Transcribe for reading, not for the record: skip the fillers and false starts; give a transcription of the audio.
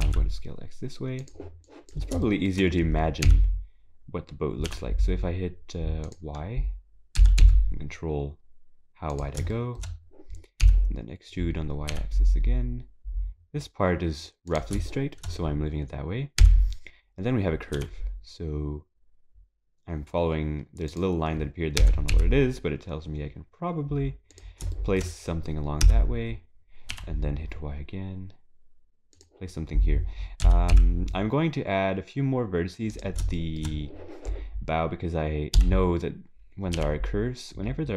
I'm going to scale X this way. It's probably easier to imagine what the boat looks like. So if I hit Y, and control how wide I go, and then extrude on the Y-axis again. This part is roughly straight, so I'm leaving it that way. And then we have a curve. So I'm following, there's a little line that appeared there. I don't know what it is, but it tells me I can probably place something along that way, and then hit Y again. Place something here. I'm going to add a few more vertices at the bow because I know that when there are curves, whenever there